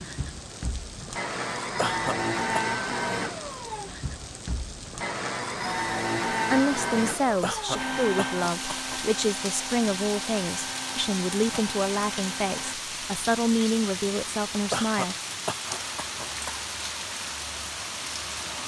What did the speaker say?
Unless themselves should fill with love, which is the spring of all things, passion would leap into a laughing face, a subtle meaning reveal itself in her smile.